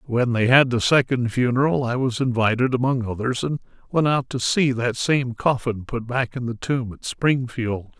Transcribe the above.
When they had the second funeral, I was invited, among others, and went out to see that same coffin put back in the tomb at Springfield.